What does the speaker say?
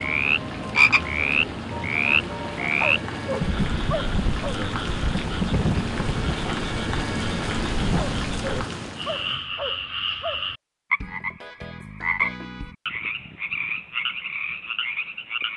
(no speech)